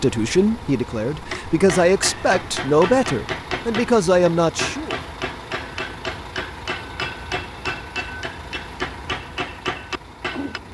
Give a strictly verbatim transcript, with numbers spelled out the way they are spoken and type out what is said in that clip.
Constitution, he declared, because I expect no better, and because I am not sure.